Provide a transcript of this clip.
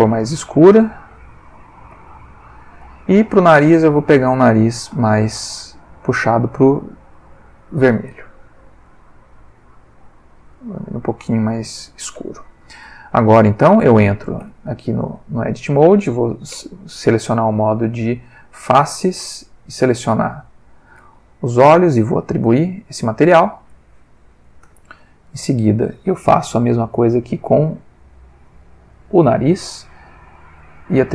cor mais escura. E para o nariz eu vou pegar um nariz mais puxado para o vermelho. Um pouquinho mais escuro. Agora então eu entro aqui no Edit Mode, vou selecionar o modo de faces e selecionar os olhos e vou atribuir esse material. Em seguida eu faço a mesma coisa aqui com o nariz e